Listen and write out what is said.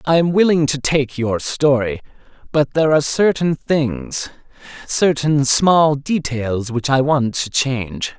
I am willing to take your story, but there are certain things, certain small details which I want to change.